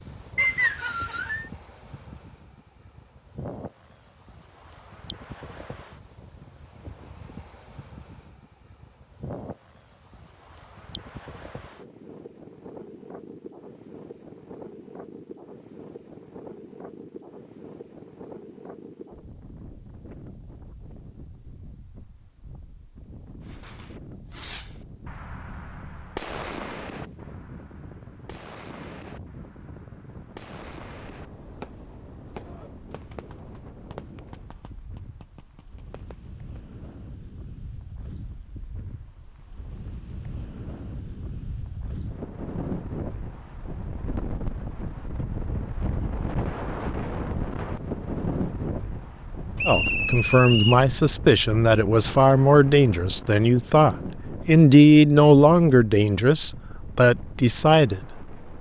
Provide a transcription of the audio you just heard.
Confirmed my suspicion that it was far more dangerous than you thought. Indeed, no longer dangerous, but decided.